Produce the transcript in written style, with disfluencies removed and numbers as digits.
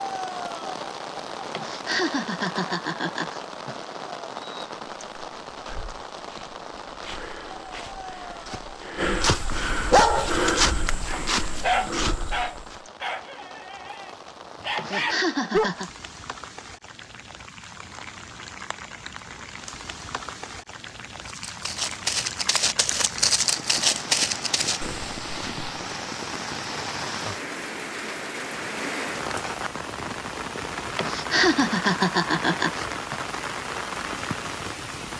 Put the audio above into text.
(no speech)